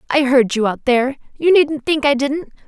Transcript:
I heard you out there. You needn't think I didn't.